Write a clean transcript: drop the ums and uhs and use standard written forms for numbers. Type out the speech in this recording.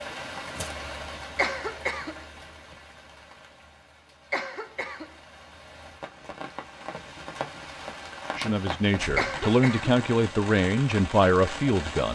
Of his nature to learn to calculate the range and fire a field gun.